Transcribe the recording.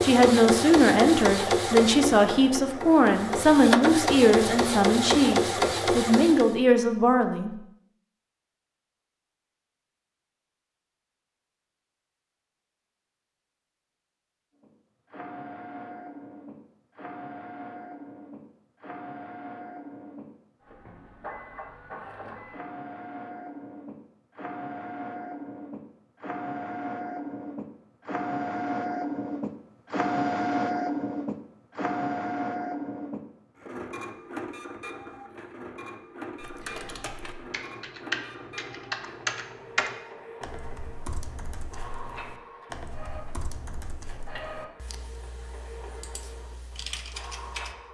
She had no sooner entered than she saw heaps of corn, some in loose ears and some in sheaves, with mingled ears of barley.